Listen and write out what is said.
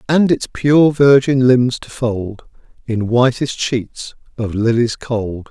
and its pure virgin limbs to fold in whitest sheets of lilies cold.